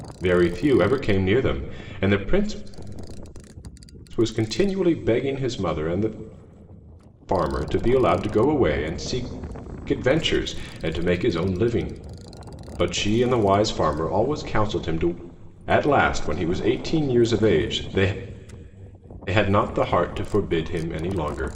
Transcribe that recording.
Very few ever came near them, and the prince was continually begging his mother and the farmer to be allowed to go away and seek adventures and to make his own living. But she and the wise farmer always counseled him to. At last, when he was 18 years of age, they had not the heart to forbid him any longer.